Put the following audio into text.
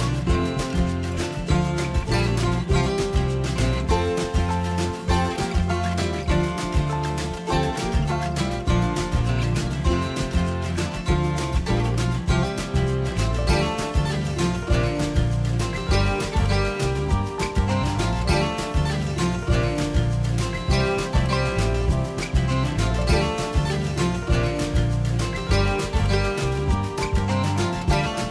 (no speech)